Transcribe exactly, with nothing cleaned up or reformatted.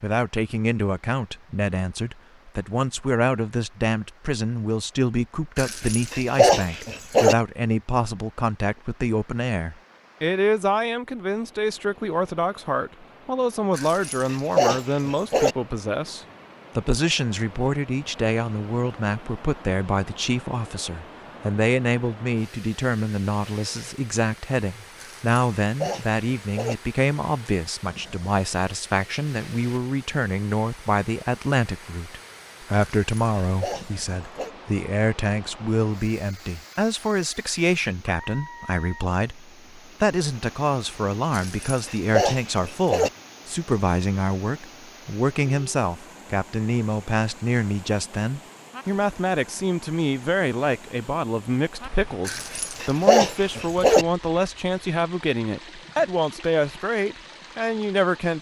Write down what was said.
"Without taking into account," Ned answered, "that once we're out of this damned prison we'll still be cooped up beneath the ice bank, without any possible contact with the open air." It is, I am convinced, a strictly orthodox heart, although somewhat larger and warmer than most people possess. The positions reported each day on the world map were put there by the chief officer, and they enabled me to determine the Nautilus's exact heading. Now then, that evening, it became obvious, much to my satisfaction, that we were returning north by the Atlantic route. "After tomorrow," he said, "the air tanks will be empty." "As for asphyxiation, Captain," I replied, "that isn't a cause for alarm because the air tanks are full." Supervising our work, working himself, Captain Nemo passed near me just then. "Your mathematics seem to me very like a bottle of mixed pickles. The more you fish for what you want, the less chance you have of getting it. That won't stay us straight, and you never can